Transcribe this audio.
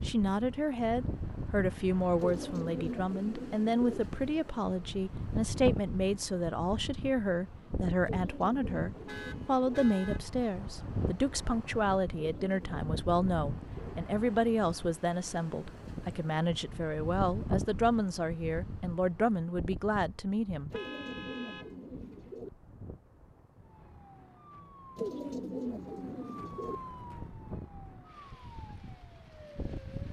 She nodded her head, heard a few more words from Lady Drummond, and then with a pretty apology and a statement made so that all should hear her, that her aunt wanted her, followed the maid upstairs. The Duke's punctuality at dinner-time was well known, and everybody else was then assembled. I could manage it very well, as the Drummonds are here, and Lord Drummond would be glad to meet him.